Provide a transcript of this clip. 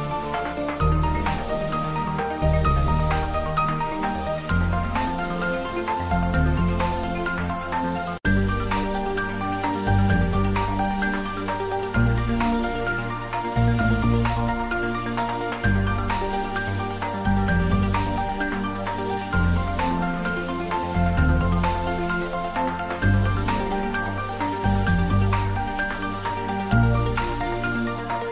(no speech)